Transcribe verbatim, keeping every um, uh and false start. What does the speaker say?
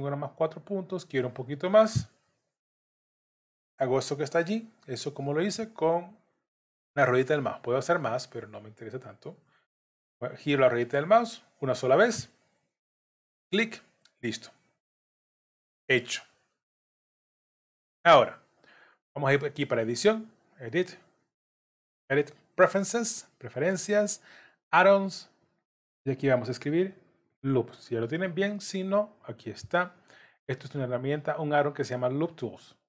Tengo más cuatro puntos, quiero un poquito más. Hago esto que está allí. Eso como lo hice con la ruedita del mouse. Puedo hacer más, pero no me interesa tanto. Giro la ruedita del mouse una sola vez. Clic. Listo. Hecho. Ahora, vamos a ir aquí para edición. Edit. Edit Preferences. Preferencias. Add-ons. Y aquí vamos a escribir Loop. Si ya lo tienen bien, si no, aquí está. Esto es una herramienta, un add-on que se llama Loop Tools.